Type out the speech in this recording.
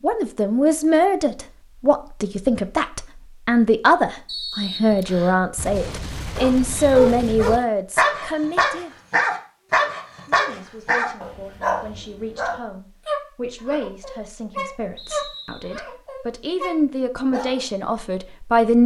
One of them was murdered. What do you think of that? And the other, I heard your aunt say it, in so many words, committed. Louise was waiting for her when she reached home, which raised her sinking spirits. But even the accommodation offered by the